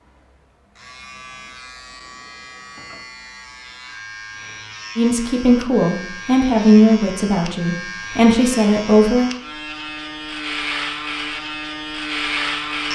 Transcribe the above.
Means keeping cool and having your wits about you. And she said it over